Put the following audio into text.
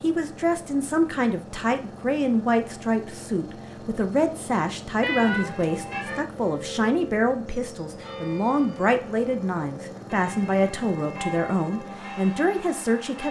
He was dressed in some kind of tight gray and white striped suit, with a red sash tied around his waist, stuck full of shiny barreled pistols and long bright bladed knives, fastened by a tow rope to their own, and during his search he kept